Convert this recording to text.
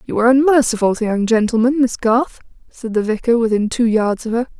"You are unmerciful to young gentlemen, Miss Garth," said the vicar within 2 yards of her.